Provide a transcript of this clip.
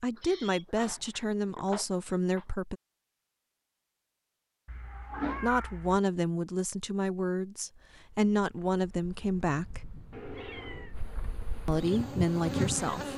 I did my best to turn them also from their purpose. Not one of them would listen to my words, and not one of them came back. Men like yourself.